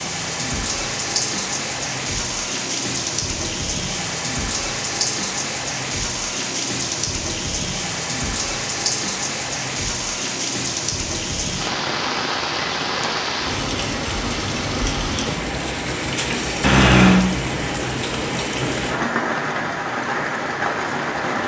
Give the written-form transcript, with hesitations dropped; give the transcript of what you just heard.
(no speech)